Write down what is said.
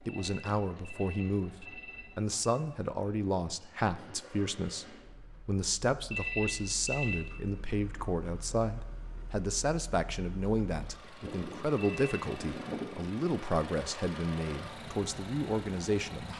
It was an hour before he moved, and the sun had already lost half its fierceness, when the steps of the horses sounded in the paved court outside. Had the satisfaction of knowing that, with incredible difficulty, a little progress had been made towards the reorganization of the